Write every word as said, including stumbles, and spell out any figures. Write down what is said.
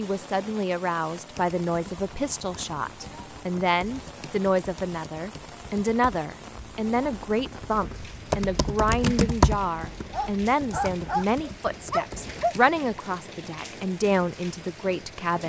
He was suddenly aroused by the noise of a pistol shot, and then the noise of another and another, and then a great thump and a grinding jar, and then the sound of many footsteps running across the deck and down into the great cabin.